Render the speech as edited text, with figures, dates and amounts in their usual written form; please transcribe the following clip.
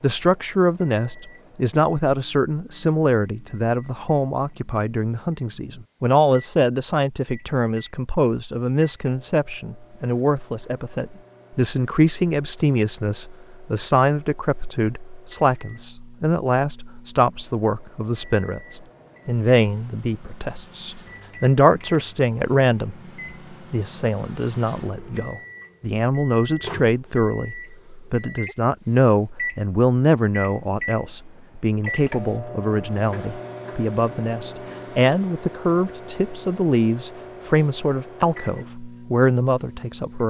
The structure of the nest is not without a certain similarity to that of the home occupied during the hunting season. When all is said, the scientific term is composed of a misconception and a worthless epithet. This increasing abstemiousness, the sign of decrepitude, slackens, and at last stops the work of the spinnerets. In vain the bee protests. Then darts or sting at random. The assailant does not let go. The animal knows its trade thoroughly, but it does not know and will never know aught else, being incapable of originality, be above the nest, and with the curved tips of the leaves frame a sort of alcove wherein the mother takes up her